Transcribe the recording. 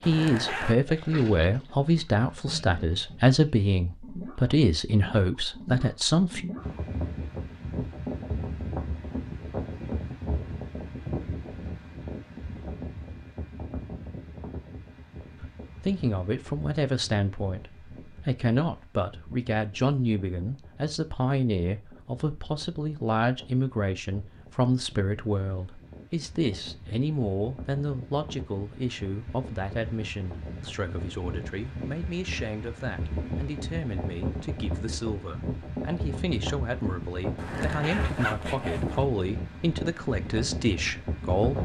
He is perfectly aware of his doubtful status as a being, but is in hopes that at some thinking of it from whatever standpoint, I cannot but regard John Newbigin as the pioneer of a possibly large immigration from the spirit world. Is this any more than the logical issue of that admission? The stroke of his auditory made me ashamed of that, and determined me to give the silver. And he finished so admirably that I emptied my pocket wholly into the collector's dish. Gold